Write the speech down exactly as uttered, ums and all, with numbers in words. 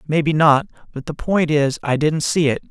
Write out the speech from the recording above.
Maybe not, but the point is I didn't see it.